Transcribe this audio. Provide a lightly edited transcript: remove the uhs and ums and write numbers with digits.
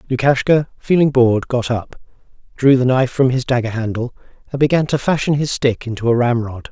Lukashka, feeling bored, got up, drew the knife from his dagger handle, and began to fashion his stick into a ramrod.